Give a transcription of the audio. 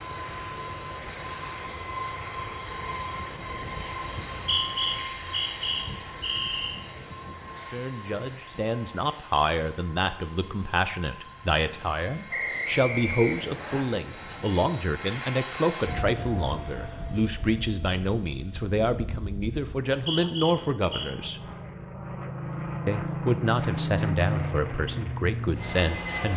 Stern judge stands not higher than that of the compassionate. Thy attire shall be hose of full length, a long jerkin, and a cloak a trifle longer. Loose breeches by no means, for they are becoming neither for gentlemen nor for governors. They would not have set him down for a person of great good sense, and